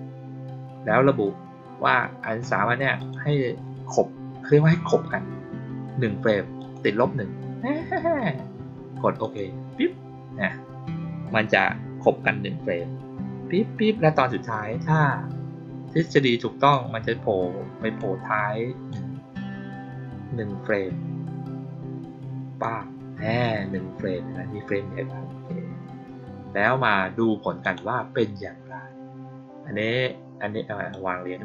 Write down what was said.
แล้วระบุว่าอัน3อันเนี่ยให้ขบเรียกว่าให้ขบกัน1เฟรมติดลบ1กดโอเคปิ๊บนะมันจะขบกัน1เฟรมปิ๊บและตอนสุดท้ายถ้าทฤษฎีถูกต้องมันจะโผล่ท้าย1เฟรมป้า1เฟรมนะนี่เฟรมใหญ่มากแล้วมาดูผลกันว่าเป็นอย่างไรอันนี้วางเรียง